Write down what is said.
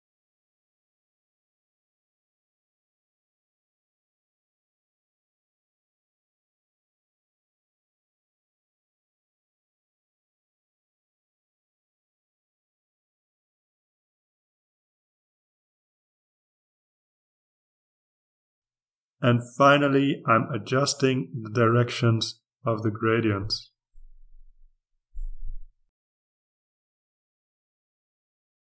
And finally, I'm adjusting the directions of the gradients.